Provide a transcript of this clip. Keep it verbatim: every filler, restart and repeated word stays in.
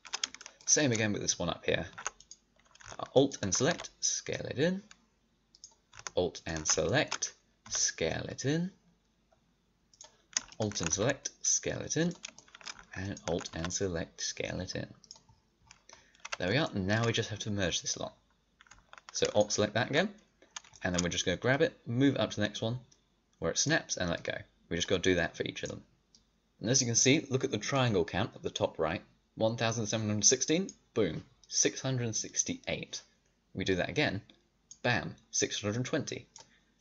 Same again with this one up here. Alt and select, scale it in. Alt and select, scale it in. Alt and select, scale it in. And Alt and select, scale it in. There we are. Now we just have to merge this lot. So Alt select that again. And then we're just going to grab it, move it up to the next one, where it snaps, and let go. We just got to do that for each of them. And as you can see, look at the triangle count at the top right. one thousand seven hundred sixteen, boom, six hundred sixty-eight. We do that again, bam, six hundred twenty.